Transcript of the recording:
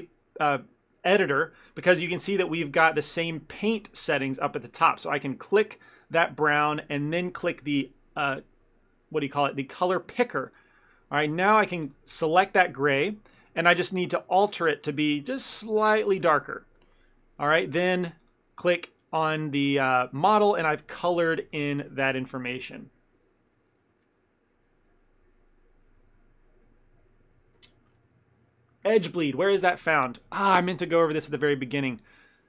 editor, because you can see that we've got the same paint settings up at the top. So I can click that brown and then click the, the color picker. All right, now I can select that gray, and I just need to alter it to be just slightly darker. All right, then click on the model, and I've colored in that information. Edge bleed, where is that found? I meant to go over this at the very beginning.